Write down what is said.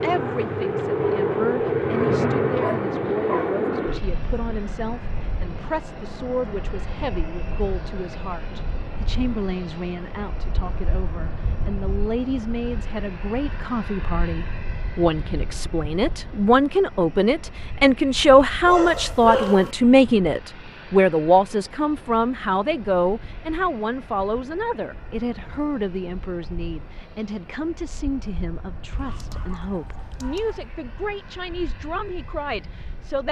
everything," said the Emperor, and he stood there in his royal robes which he had put on himself, and pressed the sword which was heavy with gold to his heart. The chamberlains ran out to talk it over, and the ladies' maids had a great coffee party. One can explain it, one can open it, and can show how much thought went to making it, where the waltzes come from, how they go, and how one follows another. It had heard of the Emperor's need, and had come to sing to him of trust and hope. "Music, the great Chinese drum," he cried, "so that